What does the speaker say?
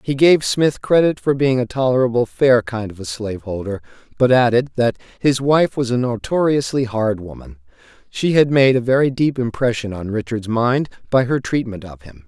He gave Smith credit for being a tolerable, fair kind of a slaveholder, but added that his wife was a notoriously hard woman. She had made a very deep impression on Richard's mind by her treatment of him.